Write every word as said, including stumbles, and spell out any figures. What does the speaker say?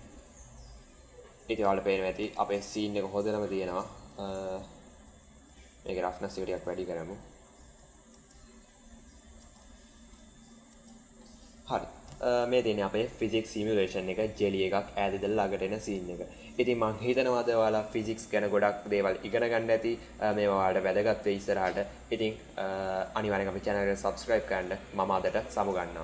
ඉතින් ඔයාලට පේනවා ඇති අපේ සීන් එක හොදනම තියෙනවා. මේක රෆ්නස් එක ටිකක් වැඩි කරමු. හරි. මේ තියෙන්නේ අපේ ෆිසික්ස් සිමියුලේෂන් එක ජෙලි එකක් ඈත ඉඳලා ළඟට එන සීන් එක. ඉතින් මම හිතනවාද ඔයාලා ෆිසික්ස් ගැන ගොඩක් දේවල් ඉගෙන ගන්න ඇති. මේවා ඔයාලට වැදගත් වෙයි ඉස්සරහට. ඉතින් අනිවාර්යෙන් අපේ channel එක subscribe කරන්න මම අදට සමු ගන්නවා.